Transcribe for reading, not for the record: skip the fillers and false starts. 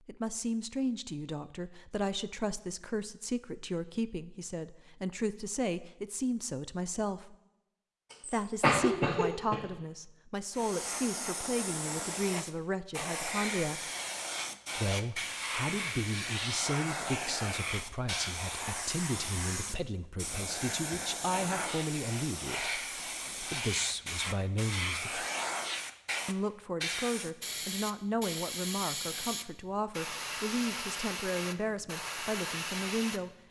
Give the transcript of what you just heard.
"It must seem strange to you, Doctor, that I should trust this cursed secret to your keeping," he said, "and truth to say, it seemed so to myself. That is the secret of my talkativeness, my sole excuse for plaguing you with the dreams of a wretched hypochondriac." Well, had it been if the same thick sense of propriety had attended him in the peddling propensity to which I had formerly alluded, but this was by no means the case. And looked for disclosure, and not knowing what remark or comfort to offer, relieved his temporary embarrassment by looking from the window,